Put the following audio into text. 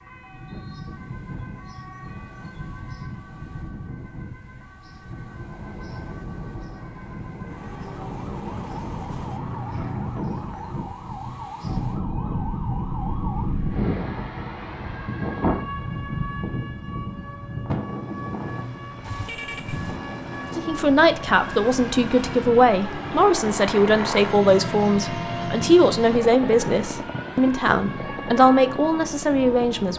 Looking for a nightcap that wasn't too good to give away. Morrison said he would undertake all those forms, and he ought to know his own business. I'm in town, and I'll make all necessary arrangements